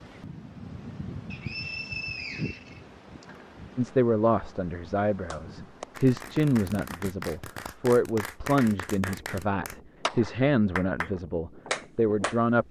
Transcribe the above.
Since they were lost under his eyebrows, his chin was not visible, for it was plunged in his cravat. His hands were not visible. They were drawn up